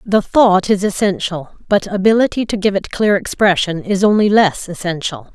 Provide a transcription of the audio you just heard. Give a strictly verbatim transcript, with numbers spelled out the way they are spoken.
The thought is essential, but ability to give it clear expression is only less essential.